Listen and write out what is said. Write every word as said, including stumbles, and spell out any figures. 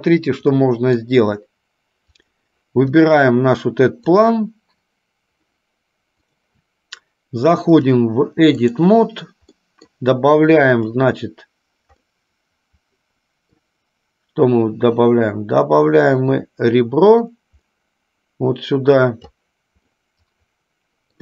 Смотрите, что можно сделать. Выбираем наш вот этот план. Заходим в Edit Mode. Добавляем, значит, что мы добавляем? Добавляем мы ребро вот сюда.